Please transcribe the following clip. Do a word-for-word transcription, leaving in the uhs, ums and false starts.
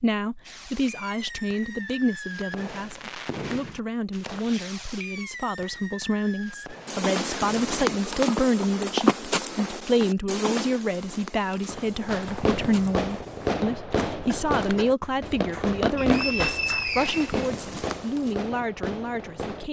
Now, with his eyes trained to the bigness of Devlen Castle, he looked around him with wonder and pity at his father's humble surroundings. A red spot of excitement still burned in either cheek, and flamed to a rosier red as he bowed his head to her before turning away. He saw the mail-clad figure from the other end of the lists rushing towards them, looming larger and larger as they came